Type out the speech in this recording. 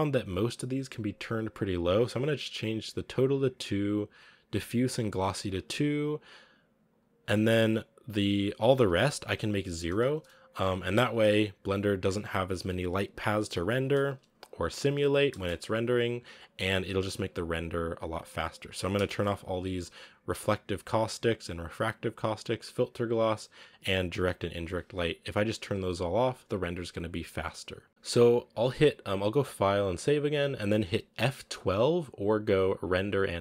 found that most of these can be turned pretty low. So I'm going to change the total to 2, diffuse and glossy to 2, and then all the rest I can make 0. And that way Blender doesn't have as many light paths to render or simulate when it's rendering, and it'll just make the render a lot faster. So I'm going to turn off all these reflective caustics and refractive caustics, filter gloss, and direct and indirect light. If I just turn those all off, the render is going to be faster. So I'll go File and Save again, and then hit F12 or go Render and